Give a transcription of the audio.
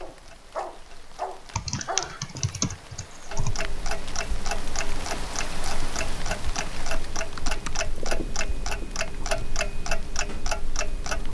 (no speech)